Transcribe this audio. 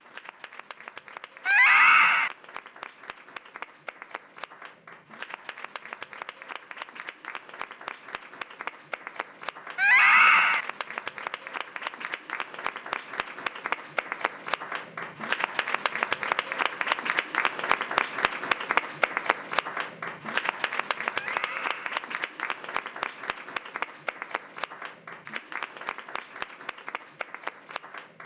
(no speech)